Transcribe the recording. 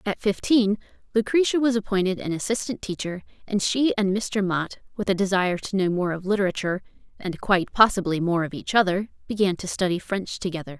At 15, Lucretia was appointed an assistant teacher, and she and Mr. Mott, with a desire to know more of literature, and quite possibly more of each other, began to study French together.